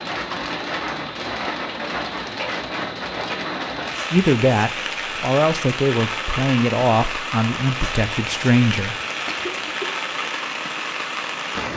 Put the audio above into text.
Either that, or else that they were playing it off on the unprotected stranger.